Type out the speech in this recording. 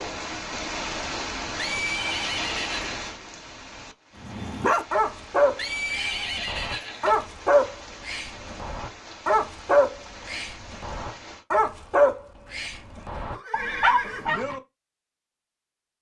(no speech)